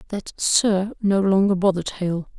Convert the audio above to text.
that Sir no longer bothered Hale.